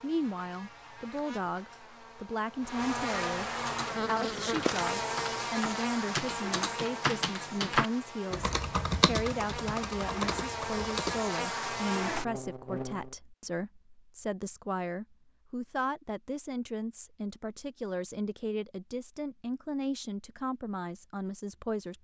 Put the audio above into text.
Meanwhile, the bulldog, the black and tan terrier, Alex the sheepdog, and the gander hissing at a safe distance from the pony's heels, carried out the idea of Mrs. Poyser's solo in an impressive quartet. "Sir," said the squire, who thought that this entrance into particulars indicated a distant inclination to compromise on Mrs. Poyser's